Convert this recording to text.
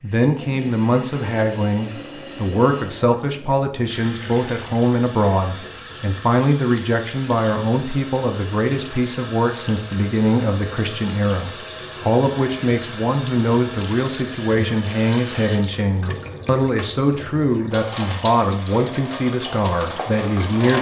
Then came the months of haggling, the work of selfish politicians both at home and abroad, and finally the rejection by our own people of the greatest piece of work since the beginning of the Christian era, all of which makes one who knows the real situation hang his head in shame. The rebuttal is so true that from the bottom one can see the scar that is near